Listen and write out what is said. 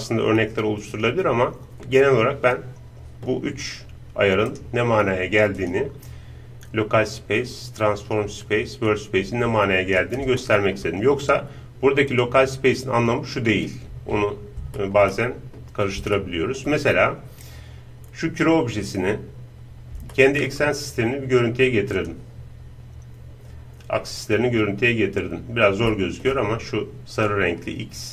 aslında örnekler oluşturulabilir ama genel olarak ben bu 3 ayarın ne manaya geldiğini, local space, transform space, world space'in ne manaya geldiğini göstermek istedim. Yoksa buradaki local space'in anlamı şu değil. Onu bazen karıştırabiliyoruz. Mesela şu küre objesini kendi eksen sistemini bir görüntüye getirelim. Aksislerini görüntüye getirdim. Biraz zor gözüküyor ama şu sarı renkli X